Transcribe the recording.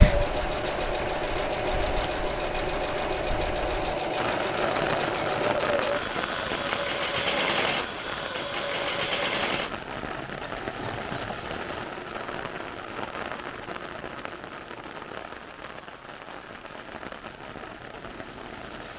(no speech)